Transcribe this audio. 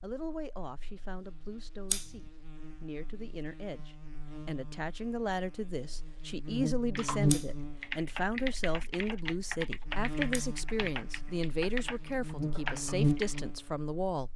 A little way off she found a blue stone seat, near to the inner edge, and attaching the ladder to this, she easily descended it, and found herself in the Blue City. After this experience, the invaders were careful to keep a safe distance from the wall.